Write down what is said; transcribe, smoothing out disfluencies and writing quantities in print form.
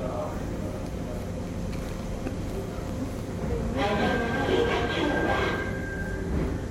(no speech)